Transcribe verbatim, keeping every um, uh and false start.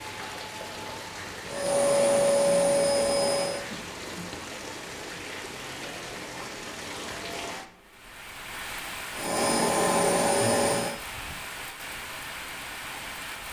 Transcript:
(no speech)